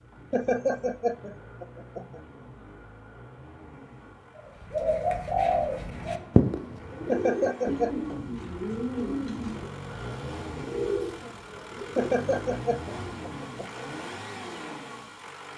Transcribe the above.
(no speech)